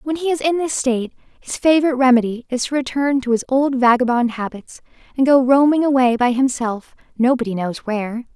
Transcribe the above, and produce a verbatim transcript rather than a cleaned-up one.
When he is in this state, his favorite remedy is to return to his old vagabond habits and go roaming away by himself, nobody knows where.